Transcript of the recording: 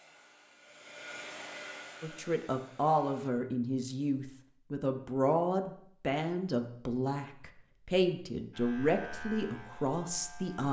Portrait of Oliver in his youth, with a broad band of black painted directly across the eye.